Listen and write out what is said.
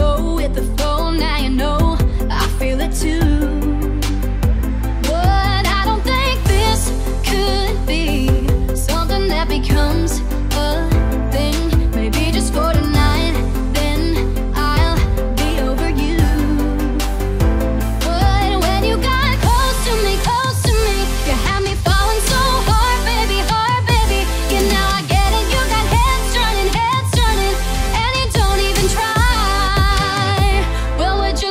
Oh, hit the floor, now you know I feel it too. But I don't think this could be something that becomes a thing. Maybe just for tonight, then I'll be over you. But when you got close to me, you had me falling so hard, baby, yeah, now I get it. You got heads turning, and you don't even try. Well, would you